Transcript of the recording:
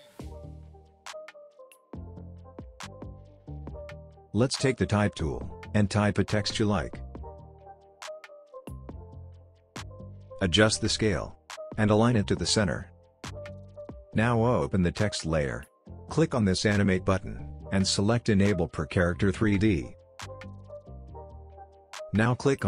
Let's take the Type tool, and type a text you like. Adjust the scale, and align it to the center. Now open the text layer. Click on this Animate button, and select Enable per Character 3D. Now click